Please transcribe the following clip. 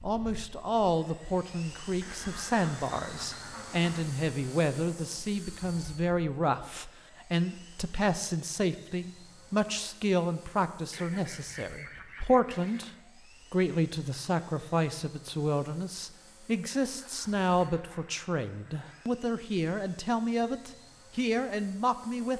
Almost all the Portland creeks have sandbars, and in heavy weather the sea becomes very rough, and to pass in safety, much skill and practice are necessary. Portland, greatly to the sacrifice of its wilderness, exists now but for trade. What they're here and tell me of it, here and mock me with